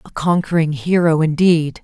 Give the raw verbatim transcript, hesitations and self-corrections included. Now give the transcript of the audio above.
A conquering hero indeed.